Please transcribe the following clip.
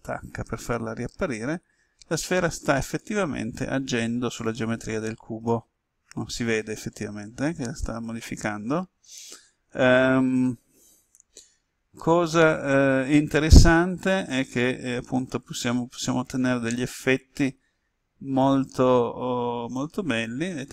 attacca per farla riapparire, la sfera sta effettivamente agendo sulla geometria del cubo. Non si vede effettivamente che la sta modificando. Cosa interessante è che appunto possiamo ottenere degli effetti molto belli.